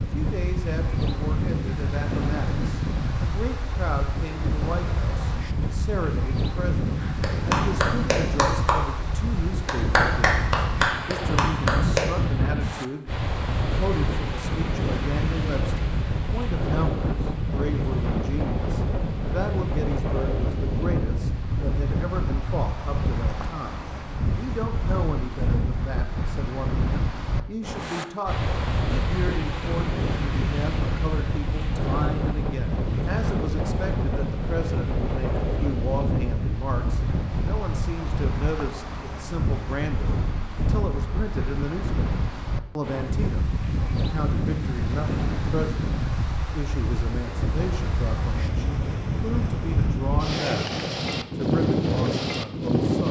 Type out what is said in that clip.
A few days after the war ended at Appomattox, a great crowd came to the White House to serenade the President. At his sweeping address covered 2 newspaper clippings, Mr. Lincoln struck an attitude and quoted from a speech by Daniel Webster. Point of numbers, bravery and genius, the Battle of Gettysburg was the greatest that had ever been fought up to that time. "We don't know any better than that," said one man. "You should be taught better." He appeared in court in behalf of colored people time and again. As it was expected that the President would make a few offhand remarks, no one seems to have noticed its simple grandeur until it was printed in the newspapers. The Battle of Antietam accounted victory enough for the President to issue his Emancipation Proclamation, proved to be a drawn battle to rip and toss it on both sides.